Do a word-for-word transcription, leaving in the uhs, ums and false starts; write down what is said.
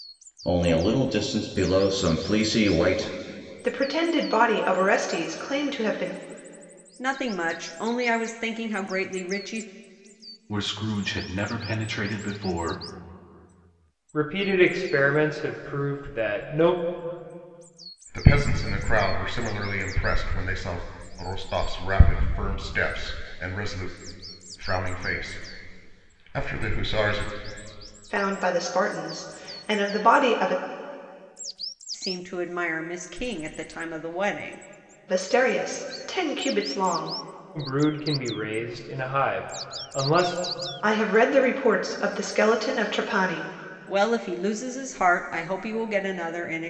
only a little distance below some fleecy white... The pretended body of Orestes claimed to have been... Nothing much, only I was thinking how greatly Richie... Where Scrooge had never penetrated before. Repeated experiments have proved that, nope. The peasants in the crowd were similarly impressed when they saw Rostov's rapid, firm steps and resolute, frowning face. After the hussars found by the Spartans, and of the body of it seemed to admire Miss King at the time of the wedding. Asterius, ten cubits long. Brood can be raised in a hive, unless... I have read the reports of the skeleton of Trapani. Well, if he loses his heart, I hope he will get another in